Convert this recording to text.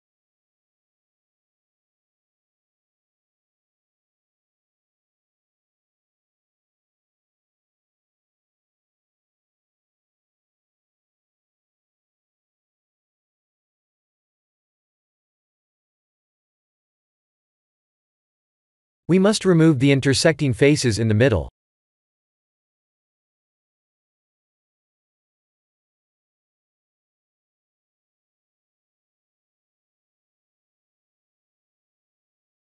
We must remove the intersecting faces in the middle.